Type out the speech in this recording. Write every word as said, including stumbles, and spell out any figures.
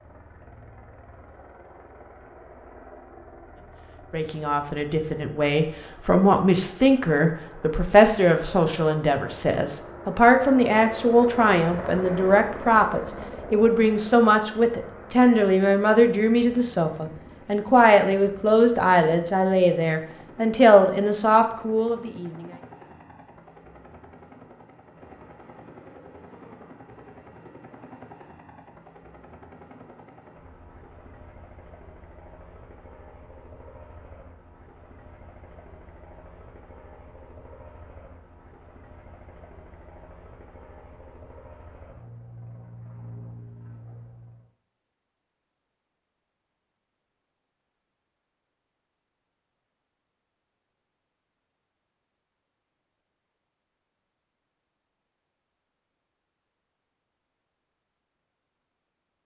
Breaking off in a diffident way from what Miss Thinker, the professor of social endeavour, says. Apart from the actual triumph and the direct profits it would bring so much with it. Tenderly my mother drew me to the sofa, and quietly, with closed eyelids, I lay there, until, in the soft cool of the evening, I